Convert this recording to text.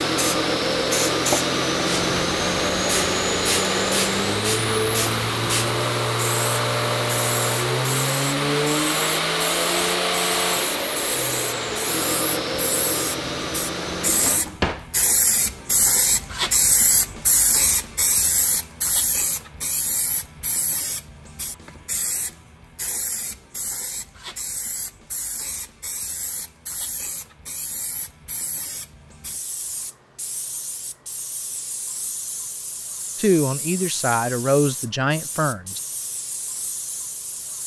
On either side arose the giant ferns.